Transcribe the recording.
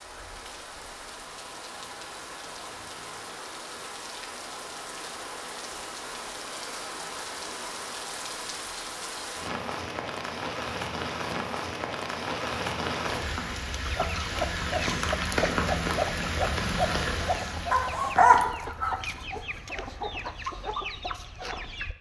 (no speech)